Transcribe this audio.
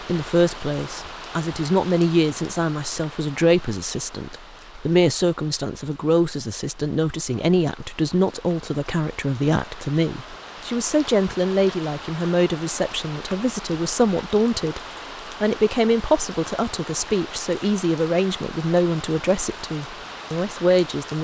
in the first place, as it is not many years since I myself was a draper's assistant. The mere circumstance of a grocer's assistant noticing any act does not alter the character of the act to me." She was so gentle and ladylike in her mode of reception that her visitor was somewhat daunted, and it became impossible to utter the speech so easy of arrangement with no one to address it to. "Less wages than